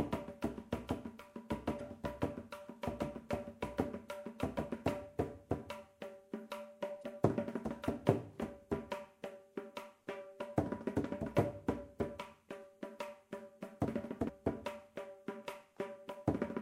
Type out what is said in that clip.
(no speech)